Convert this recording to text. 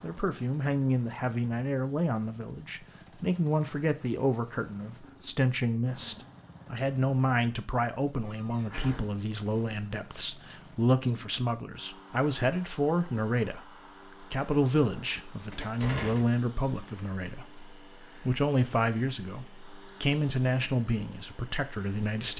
their perfume hanging in the heavy night air lay on the village, making one forget the overcurtain of stenching mist. I had no mind to pry openly among the people of these lowland depths, looking for smugglers. I was headed for Nareda, capital village of the tiny lowland republic of Nareda, which only 5 years ago came into national being as a protectorate of the United States.